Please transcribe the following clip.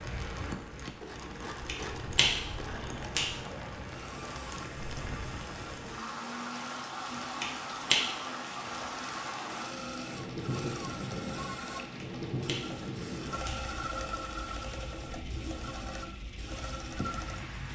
(no speech)